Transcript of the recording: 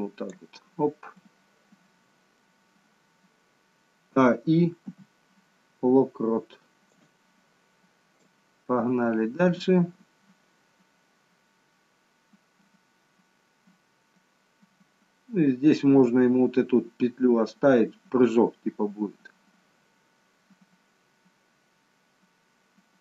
Вот так вот. Оп. И локрот. Погнали дальше. И здесь можно ему вот эту петлю оставить, прыжок типа будет.